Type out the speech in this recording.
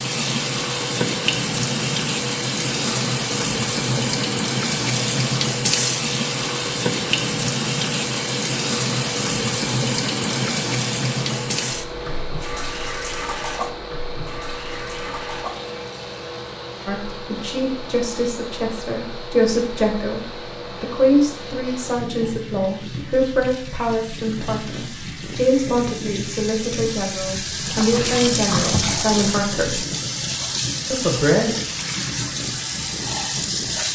The Chief Justice of Chester, Joseph Jekyll, bequeaths 3 sergeants at law, Hooper, Powis and Parker, James Montague, Solicitor General, and the Attorney General, Simon Harcourt. This was great.